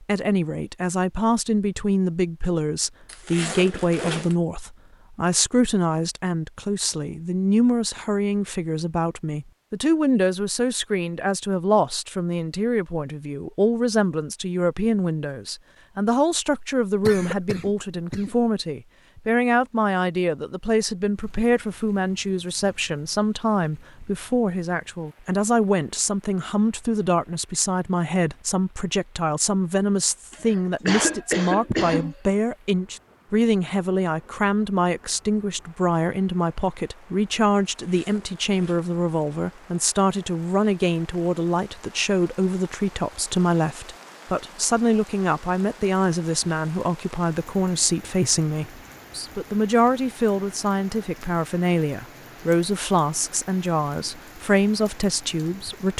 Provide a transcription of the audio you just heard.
At any rate, as I passed in between the big pillars, the gateway of the north, I scrutinized, and closely, the numerous hurrying figures about me. The 2 windows were so screened as to have lost, from the interior point of view, all resemblance to European windows, and the whole structure of the room had been altered in conformity, bearing out my idea that the place had been prepared for Fu Manchu's reception some time before his actual. And as I went, something hummed through the darkness beside my head, some projectile, some venomous thing that missed its mark by a bare inch. Breathing heavily, I crammed my extinguished briar into my pocket, recharged the empty chamber of the revolver, and started to run again toward a light that showed over the treetops to my left. But, suddenly looking up, I met the eyes of this man who occupied the corner seat facing me. But the majority filled with scientific paraphernalia, rows of flasks and jars, frames of test tubes, retorts,